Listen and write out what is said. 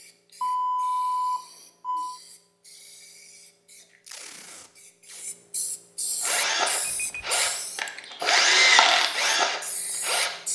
(no speech)